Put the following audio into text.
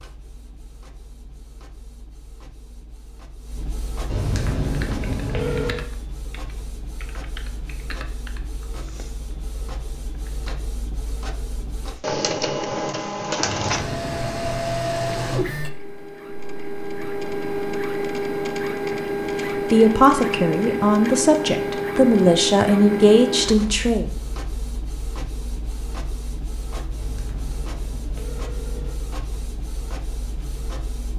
The apothecary on the subject. The militia engaged in trade.